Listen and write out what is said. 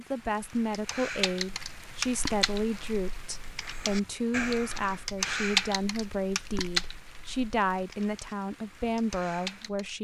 the best medical aid, she steadily drooped, and 2 years after she had done her brave deed, she died in the town of Bamborough, where she